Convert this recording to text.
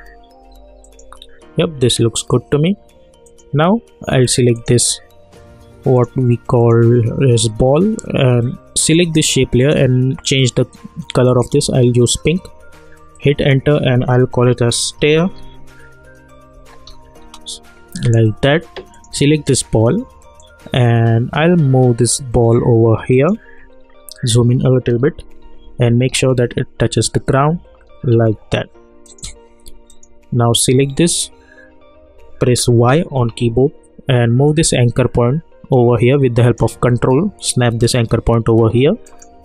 Yep, this looks good to me. Now I'll select this, what we call as ball, and select this shape layer and change the color of this. I'll use pink. Hit enter and I'll call it as stair, like that. Select this ball and I'll move this ball over here, zoom in a little bit and make sure that it touches the ground, like that. Now select this, press Y on keyboard and move this anchor point over here with the help of control. Snap this anchor point over here